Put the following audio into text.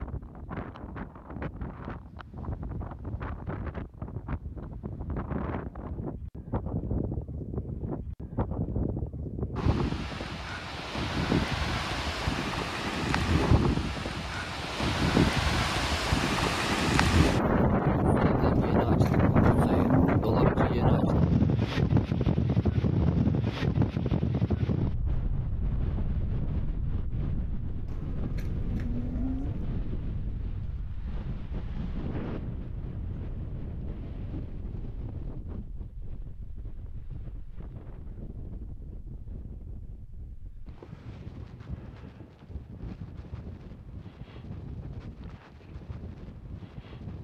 (no speech)